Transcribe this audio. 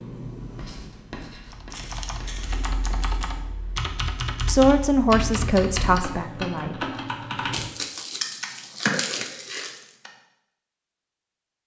Swords and horses' coats tossed back the light.